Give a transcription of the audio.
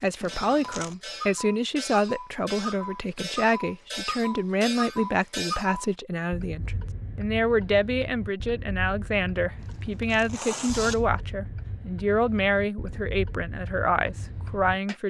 As for Polychrome, as soon as she saw that trouble had overtaken Shaggy, she turned and ran lightly back through the passage and out of the entrance. And there were Debbie and Bridget and Alexander, peeping out of the kitchen door to watch her, and dear old Mary with her apron at her eyes, crying for